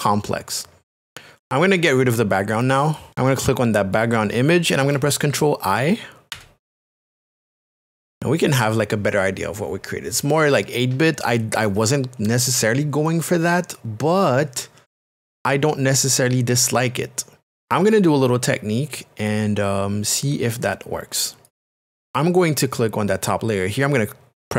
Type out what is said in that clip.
complex. I'm going to get rid of the background now. I'm going to click on that background image and I'm going to press Ctrl-I. And we can have like a better idea of what we created. It's more like 8-bit. I wasn't necessarily going for that, but I don't necessarily dislike it. I'm going to do a little technique and see if that works. I'm going to click on that top layer here. I'm going to